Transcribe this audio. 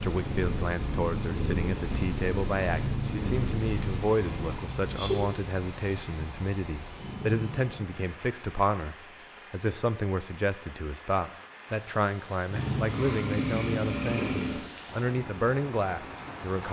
Mr. Wickfield glanced towards her, sitting at the tea table by Agnes. She seemed to me to avoid his look with such unwonted hesitation and timidity, that his attention became fixed upon her, as if something were suggested to his thoughts. That trying climate, like living, they tell me, on a sand, underneath a burning glass, the